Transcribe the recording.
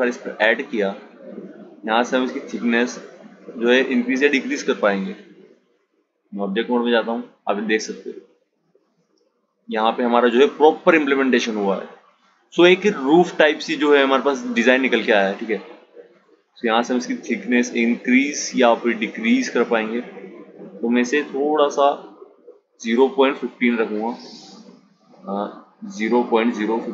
पर इस पर ऐड किया, यहाँ से हम इसकी थिकनेस जो है इंक्रीज या डिक्रीज कर पाएंगे। मैं ऑब्जेक्ट मोड में जाता हूँ, आप देख सकते हो यहाँ पे हमारा जो है प्रॉपर इम्प्लीमेंटेशन हुआ है। सो एक रूफ टाइप सी जो है हमारे पास डिजाइन निकल के आया है, ठीक है। तो यहाँ से हम इसकी थिकनेस इंक्रीज या फिर डिक्रीज कर पाएंगे। तो मैं इसे थोड़ा सा 0.15 रखूँगा, 0.0